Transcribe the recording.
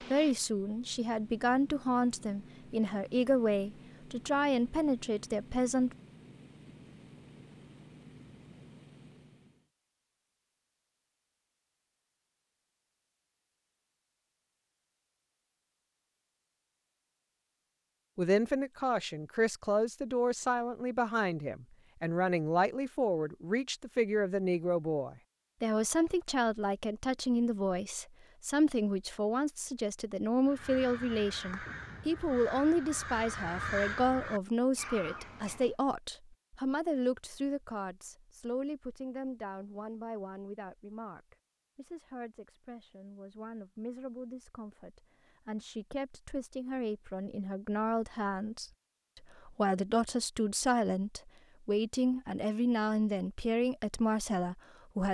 Very soon she had begun to haunt them in her eager way, to try and penetrate their peasant With infinite caution, Chris closed the door silently behind him, and running lightly forward, reached the figure of the Negro boy. There was something childlike and touching in the voice, something which for once suggested the normal filial relation. People will only despise her for a girl of no spirit, as they ought. Her mother looked through the cards, slowly putting them down one by one without remark. Mrs. Hurd's expression was one of miserable discomfort, and she kept twisting her apron in her gnarled hands, while the daughter stood silent, waiting and every now and then peering at Marcella,